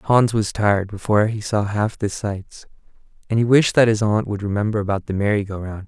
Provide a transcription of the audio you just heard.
Hans was tired before he saw half the sights, and he wished that his aunt would remember about the merry-go-round.